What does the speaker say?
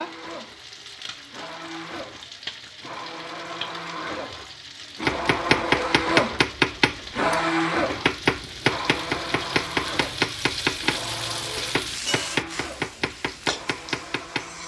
(no speech)